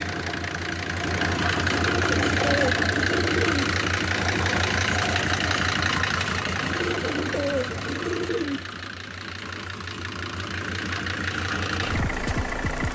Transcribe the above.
(no speech)